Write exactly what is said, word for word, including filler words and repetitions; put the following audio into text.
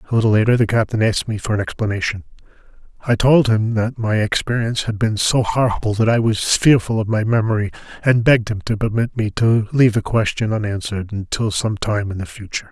A little later, the captain asked me for an explanation. I told him that my experience had been so horrible that I was fearful of my memory, and begged him to permit me to leave the question unanswered until some time in the future.